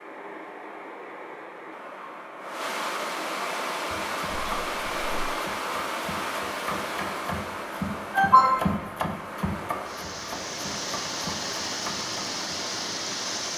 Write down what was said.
(no speech)